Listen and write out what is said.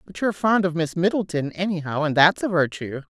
But you're fond of Miss Middleton anyhow, and that's a virtue.